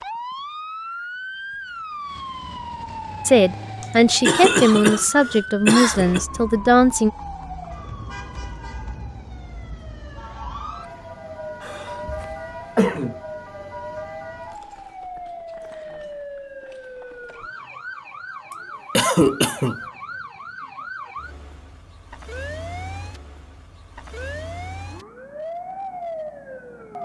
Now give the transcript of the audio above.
said, and she kept him on the subject of Muslims till the dancing.